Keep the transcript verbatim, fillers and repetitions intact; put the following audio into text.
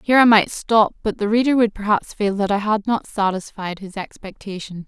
Here I might stop, but the reader would perhaps feel that I had not satisfied his expectation.